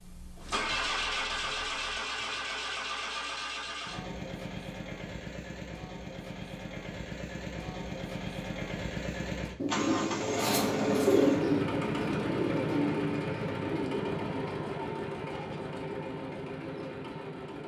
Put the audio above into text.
(no speech)